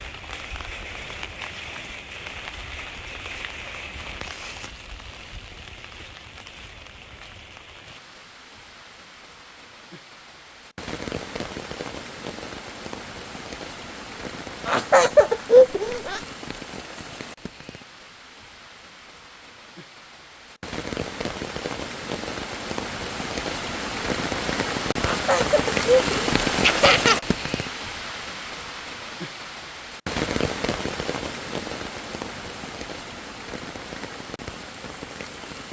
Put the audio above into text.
(no speech)